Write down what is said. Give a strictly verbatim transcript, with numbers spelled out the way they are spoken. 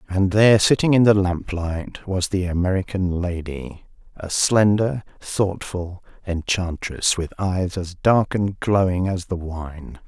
And there, sitting in the lamplight, was the American lady, a slender, thoughtful enchantress with eyes as dark and glowing as the wine.